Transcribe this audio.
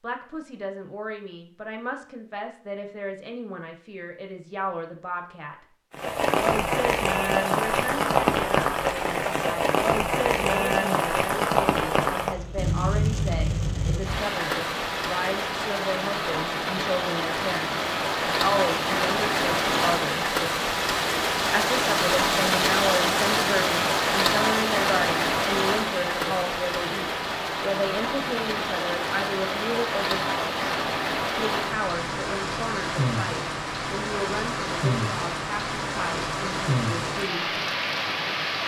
Black Pussy doesn't worry me, but I must confess that if there is anyone I fear, it is Yowler the Bobcat. Has been already said, is a stubborn wives serve their husbands and children their parents. Always remember to always. After supper they spend an hour in some diversion, in summer in their garden, in the winter in the halls where they eat, where they implicate each other either with music or with house. He is a coward, but in corners of fight, when he will run to the big dog, half his size, and into his food.